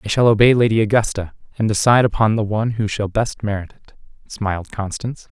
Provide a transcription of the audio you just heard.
"I shall obey Lady Augusta, and decide upon the one who shall best merit it," smiled Constance.